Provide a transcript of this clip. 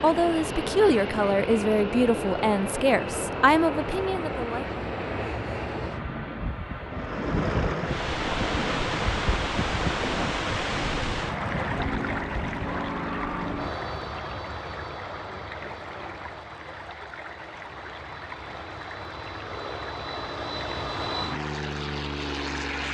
Although this peculiar color is very beautiful and scarce, I am of opinion that the light...